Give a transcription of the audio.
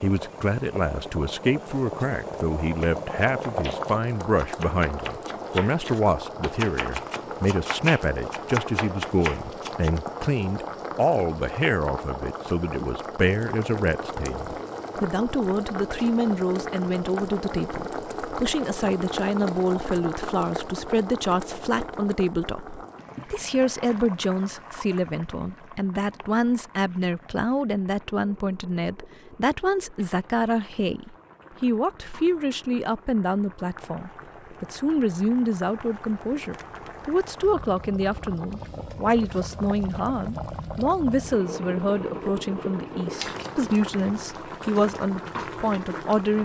He was glad at last to escape through a crack, though he left half of his fine brush behind him. For Master Wasp, the terrier, made a snap at it just as he was going, and cleaned all the hair off of it so that it was bare as a rat's tail. Without a word, the three men rose and went over to the table, pushing aside the china bowl filled with flowers to spread the charts flat on the tabletop. "This here's Elbert Jones," Celia went on, "and that one's Abner Cloud, and that one," pointed Ned, "that one's Zachara Hay." He walked feverishly up and down the platform, but soon resumed his outward composure. Towards 2:00 in the afternoon, while it was snowing hard, long whistles were heard approaching from the east. His lieutenants, he was on the point of ordering